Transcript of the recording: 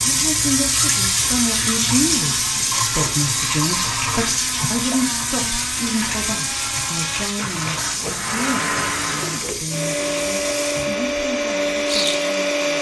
Investigate somewhat ingenuous, said Mr. Jones, but I wouldn't stop even for that. My family